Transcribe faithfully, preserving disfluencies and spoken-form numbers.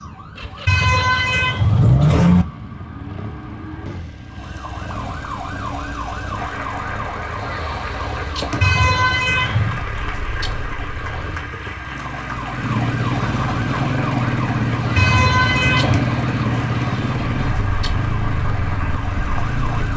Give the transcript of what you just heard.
(no speech)